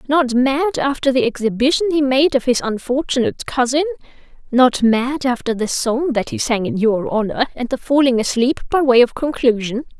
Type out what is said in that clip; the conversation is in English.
Not mad after the exhibition he made of his unfortunate cousin? Not mad after the song that he sang in your honor, and the falling asleep by way of conclusion?